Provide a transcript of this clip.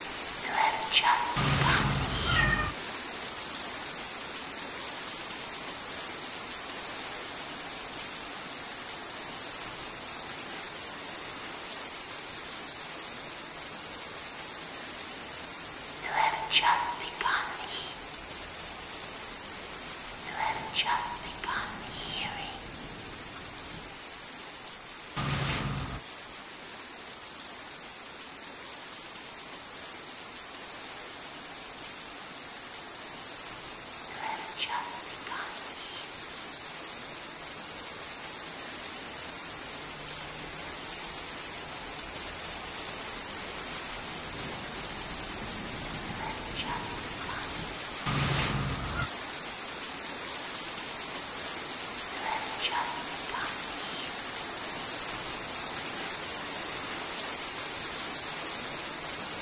You have just come here. You have just begun here. You have just begun hearing. Just begun here. You have just begun. You have just begun here.